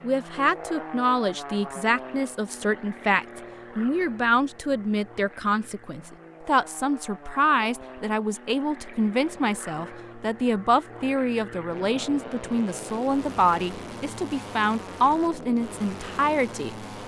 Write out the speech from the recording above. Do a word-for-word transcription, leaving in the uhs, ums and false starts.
We have had to acknowledge the exactness of certain facts, and we are bound to admit their consequences. Without some surprise that I was able to convince myself that the above theory of the relations between the soul and the body is to be found almost in its entirety